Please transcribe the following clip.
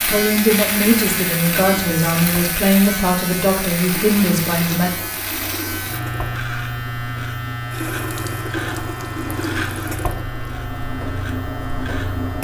Pauline did not notice that in regard to his arm he was playing the part of a doctor who hinders by his man.